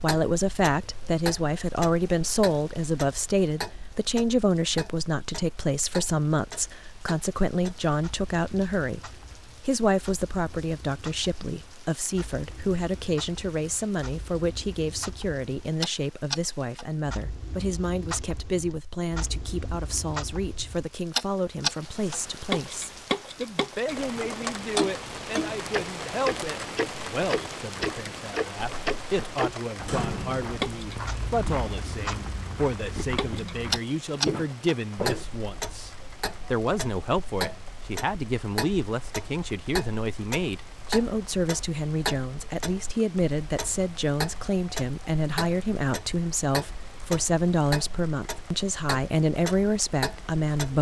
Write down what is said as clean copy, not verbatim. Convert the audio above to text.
While it was a fact that his wife had already been sold, as above stated, the change of ownership was not to take place for some months. Consequently, John took out in a hurry. His wife was the property of Dr. Shipley, of Seaford, who had occasion to raise some money for which he gave security in the shape of this wife and mother. But his mind was kept busy with plans to keep out of Saul's reach, for the king followed him from place to place. The beggar made me do it, and I couldn't help it. Well, said the prince at last, it ought to have gone hard with me, but all the same, for the sake of the beggar, you shall be forgiven this once. There was no help for it. She had to give him leave, lest the king should hear the noise he made. Jim owed service to Henry Jones. At least he admitted that said Jones claimed him and had hired him out to himself for $7 per month, inches high and in every respect a man of